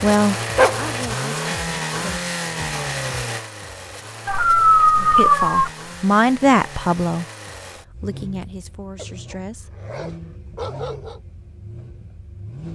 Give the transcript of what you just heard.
Well, pitfall. Mind that, Pablo. Looking at his forester's dress.